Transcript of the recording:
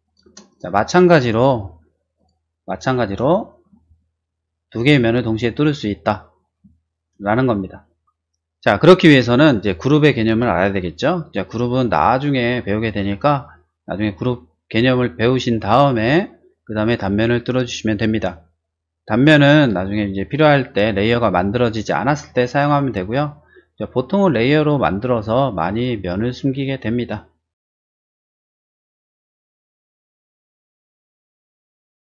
자, 마찬가지로 두 개의 면을 동시에 뚫을 수 있다 라는 겁니다. 자, 그렇기 위해서는 이제 그룹의 개념을 알아야 되겠죠. 자, 그룹은 나중에 배우게 되니까 나중에 그룹 개념을 배우신 다음에 그 다음에 단면을 뚫어 주시면 됩니다. 단면은 나중에 이제 필요할 때 레이어가 만들어지지 않았을 때 사용하면 되고요. 자, 보통은 레이어로 만들어서 많이 면을 숨기게 됩니다.